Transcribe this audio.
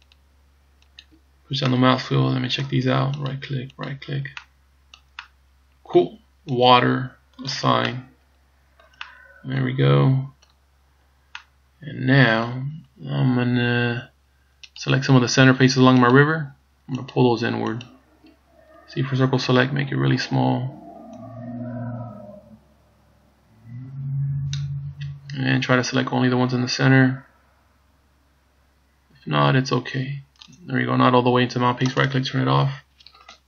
push down the mouse wheel. Let me check these out. Right click, right click. Cool. Water, assign. There we go. And now I'm gonna select some of the center faces along my river. I'm gonna pull those inward. See for circle select, make it really small. And try to select only the ones in the center. If not, it's okay. There you go, not all the way into Mount Peaks. Right click, turn it off.